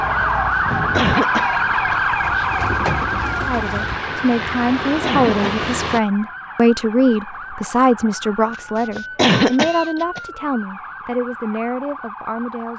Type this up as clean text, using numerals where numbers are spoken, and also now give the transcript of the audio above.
To make time for his holiday with his friend. Way to read, besides Mr. Brock's letter. It made out enough to tell me that it was the narrative of Armadale's